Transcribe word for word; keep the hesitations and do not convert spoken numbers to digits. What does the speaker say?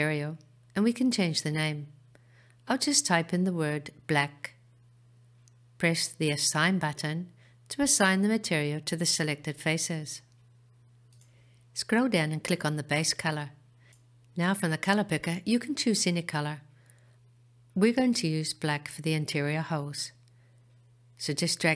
stereo, and we can change the name. I'll just type in the word black. Press the Assign button to assign the material to the selected faces. Scroll down and click on the base color. Now from the color picker, you can choose any color. We're going to use black for the interior holes. So just drag